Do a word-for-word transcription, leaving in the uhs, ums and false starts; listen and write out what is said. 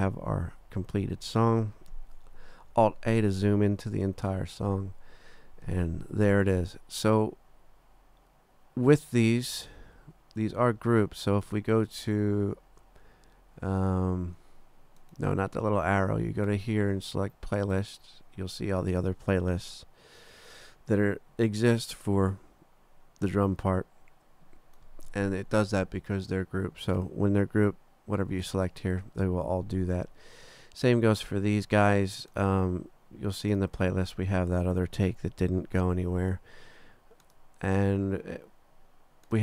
have our completed song. Alt A to zoom into the entire song, and there it is. So with these, these are groups. So if we go to, um, no, not the little arrow, you go to here and select playlists, you'll see all the other playlists that are exist for the drum part, and it does that because they're grouped. So when they're grouped, whatever you select here, they will all do that. Same goes for these guys. Um, you'll see in the playlist we have that other take that didn't go anywhere, and